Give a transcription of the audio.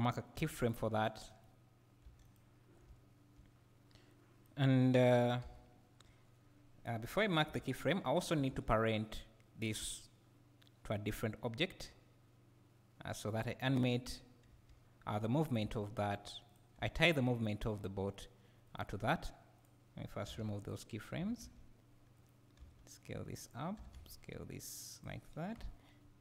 mark a keyframe for that. And before I mark the keyframe, I also need to parent this to a different object so that I animate the movement of that. I tie the movement of the boat to that. Let me first remove those keyframes. Scale this up, scale this like that.